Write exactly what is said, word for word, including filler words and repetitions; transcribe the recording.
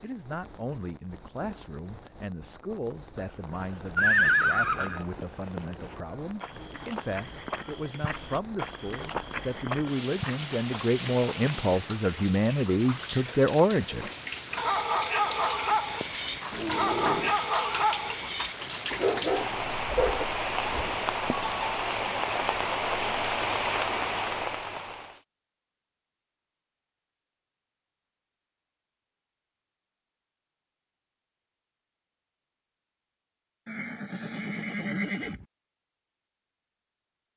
It is not only in the classroom and the schools that the minds of men are grappling with the fundamental problems. In fact, it was not from the schools that the new religions and the great moral impulses of humanity took their origin.